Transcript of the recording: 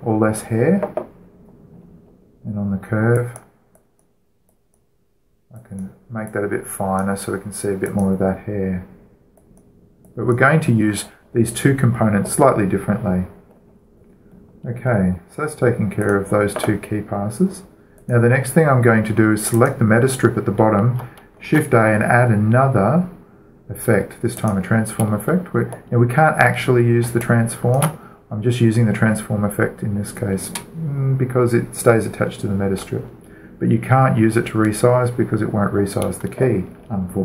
or less hair. And on the curve, I can make that a bit finer so we can see a bit more of that hair. But we're going to use these two components slightly differently. Okay, so that's taking care of those two key passes. Now the next thing I'm going to do is select the meta strip at the bottom, Shift A, and add another effect, this time a transform effect. Now we can't actually use the transform. I'm just using the transform effect in this case because it stays attached to the meta strip. But you can't use it to resize because it won't resize the key, unfortunately.